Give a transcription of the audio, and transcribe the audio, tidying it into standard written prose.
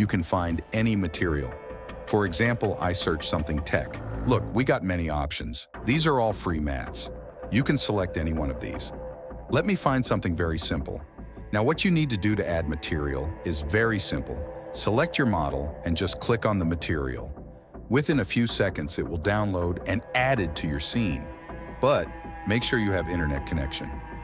you can find any material. For example, I search something tech. Look, we got many options. These are all free mats. You can select any one of these. Let me find something very simple. Now what you need to do to add material is very simple. Select your model and just click on the material. Within a few seconds, it will download and add it to your scene. But make sure you have internet connection.